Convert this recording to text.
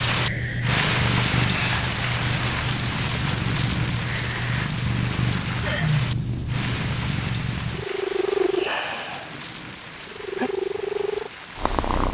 (no speech)